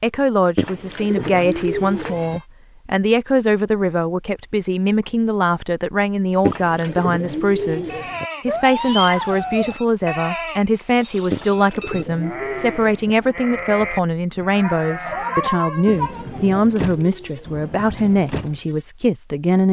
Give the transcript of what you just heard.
Echo Lodge was the scene of gaieties once more, and the echoes over the river were kept busy mimicking the laughter that rang in the old garden behind the spruces. His face and eyes were as beautiful as ever, and his fancy was still like a prism, separating everything that fell upon it into rainbows. The child knew the arms of her mistress were about her neck, and she was kissed again and